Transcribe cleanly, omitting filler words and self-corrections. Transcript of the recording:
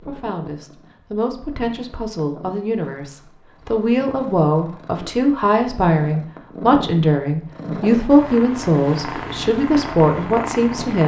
profoundest, the most portentous puzzle of the universe, the wheel of woe of two high-aspiring, much-enduring, youthful human souls, should be the sport of what seems to him